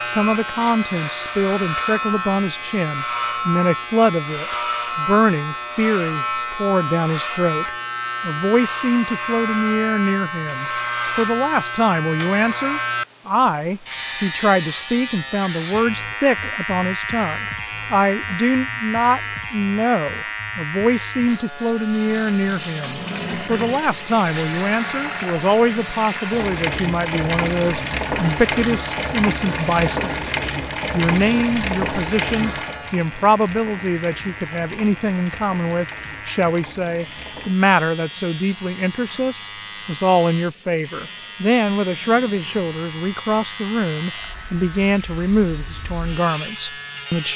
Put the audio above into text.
Some of the contents spilled and trickled upon his chin, and then a flood of it, burning fury, poured down his throat. A voice seemed to float in the air near him. "For the last time, will you answer?" "I..." He tried to speak and found the words thick upon his tongue. "I do not know." A voice seemed to float in the air near him. "For the last time, will you answer?" There was always a possibility that you might be one of those ubiquitous innocent bystanders. Your name, your position, the improbability that you could have anything in common with, shall we say, the matter that so deeply interests us, was all in your favor. Then, with a shrug of his shoulders, recrossed the room and began to remove his torn garments.